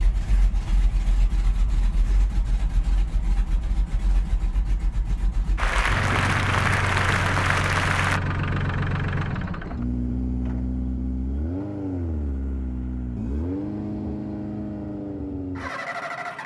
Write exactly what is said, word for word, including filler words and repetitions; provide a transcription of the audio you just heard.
(no speech)